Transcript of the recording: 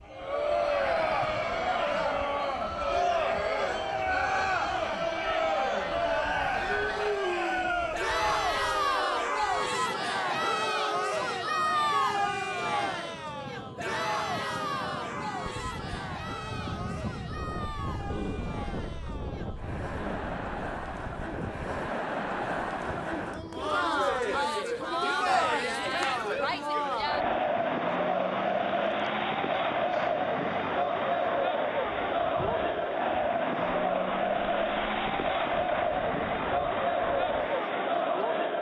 (no speech)